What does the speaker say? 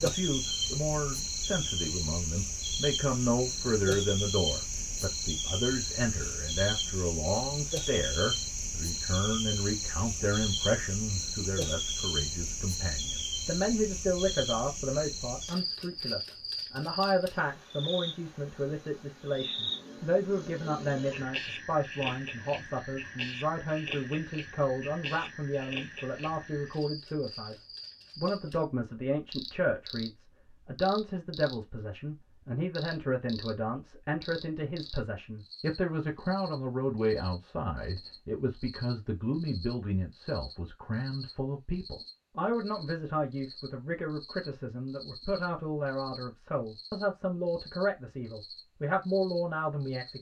A few, the more sensitive among them, may come no further than the door, but the others enter, and after a long stare, return and recount their impressions to their less courageous companions. The men who distill liquors are, for the most part, unscrupulous, and the higher the tax, the more inducement to illicit distillation. Those who have given up their midnights to spiced wines and hot suppers, and ride home through winter's cold, unwrapped from the elements, will at last be recorded suicide. One of the dogmas of the ancient church reads, "A dance is the devil's possession, and he that entereth into a dance, entereth into his possession." If there was a crowd on the roadway outside, it was because the gloomy building itself was crammed full of people. I would not visit our youth with a rigour of criticism that would put out all their ardour of soul. Let us have some law to correct this evil. We have more law now than we execute.